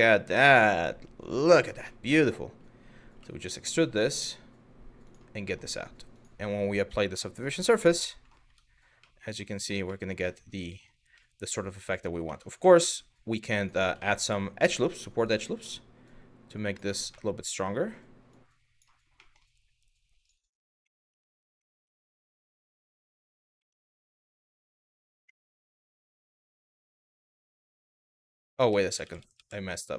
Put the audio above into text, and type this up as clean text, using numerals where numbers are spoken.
at that. Look at that. Beautiful. So we just extrude this and get this out. And when we apply the subdivision surface, as you can see, we're going to get the sort of effect that we want. Of course, we can add some edge loops, support edge loops, to make this a little bit stronger. Oh, wait a second. I messed up.